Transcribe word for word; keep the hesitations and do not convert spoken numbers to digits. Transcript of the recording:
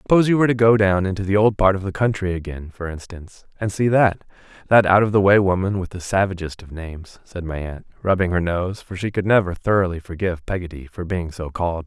Suppose you were to go down into the old part of the country again, for instance, and see that. That out-of-the-way woman with the savagest of names, said my aunt, rubbing her nose, for she could never thoroughly forgive Peggotty for being so called.